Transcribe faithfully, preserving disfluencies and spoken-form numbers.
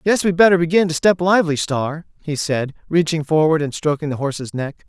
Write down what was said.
"Yes, we'd better begin to step lively, Star," he said, reaching forward and stroking the horse's neck.